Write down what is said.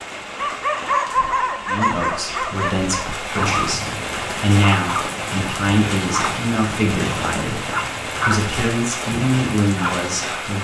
Young oaks were dense with bushes, and now, in the pine trees, a female figure glided, whose appearance, even in the gloom, was